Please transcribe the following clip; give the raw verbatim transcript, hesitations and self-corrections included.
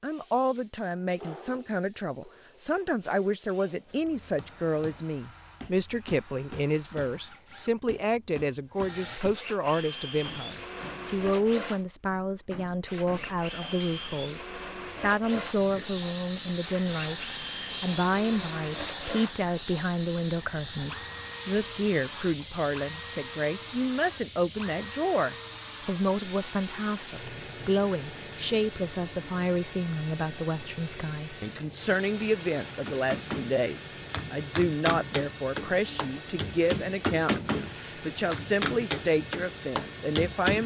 I'm all the time making some kind of trouble. Sometimes I wish there wasn't any such girl as me. Mister Kipling, in his verse, simply acted as a gorgeous poster artist of empire. He rose when the sparrows began to walk out of the roof hole, sat on the floor of her room in the dim light, and by and by peeped out behind the window curtains. Look here, Prudy Parlin, said Grace, you mustn't open that drawer. His motive was fantastic, glowing, shapeless as the fiery ceiling about the western sky. And concerning the events of the last few days, I do not therefore press you to give an account of it, but shall simply state your offense, and if I am